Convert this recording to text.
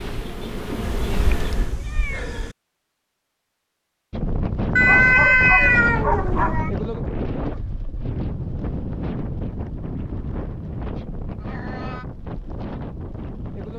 (no speech)